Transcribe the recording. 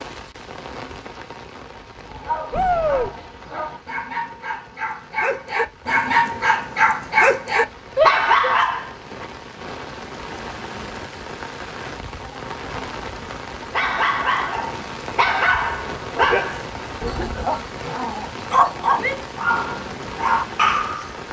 (no speech)